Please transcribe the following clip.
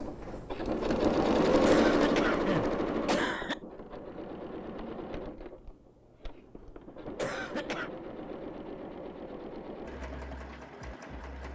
(no speech)